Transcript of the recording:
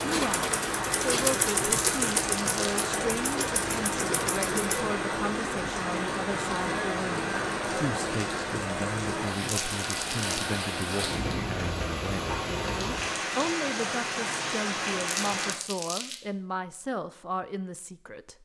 So Wilfred is seized and her strained attention directly toward the conversation on the other side of the room. Two stakes going down before the opening of his team prevented the walking of the away. Only the Duchess Jellyfield Montresor and myself are in the secret.